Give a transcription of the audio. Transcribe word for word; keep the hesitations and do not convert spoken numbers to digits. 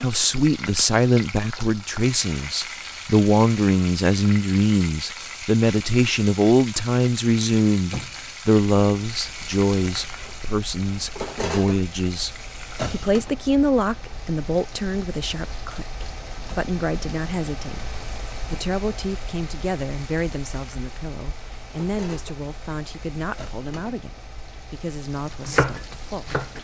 How sweet the silent backward tracings, the wanderings as in dreams, the meditation of old times resumed, their loves, joys, persons, voyages. He placed the key in the lock, and the bolt turned with a sharp click. Button-Bright did not hesitate. The terrible teeth came together and buried themselves in the pillow, and then Mister Wolf found he could not pull them out again, because his mouth was stuffed full.